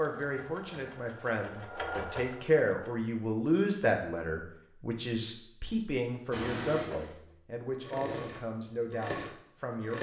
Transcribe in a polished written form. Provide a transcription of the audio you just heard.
are very fortunate, my friend, but take care or you will lose that letter which is peeping from your doublet and which also comes, no doubt, from your